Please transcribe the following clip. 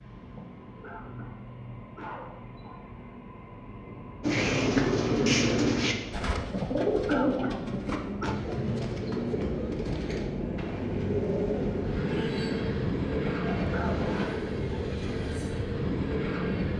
(no speech)